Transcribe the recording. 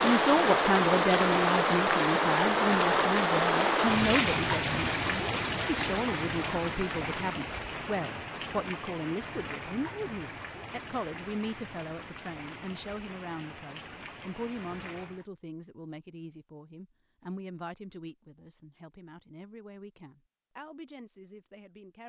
You saw what kind of a dead and alive meeting we had when you were there, and nobody does anything. He surely wouldn't call people that haven't, well, what you call enlisted with him, would he? At college, we meet a fellow at the train and show him around the place and put him onto all the little things that will make it easy for him, and we invite him to eat with us and help him out in every way we can. Albigenses, if they had been carried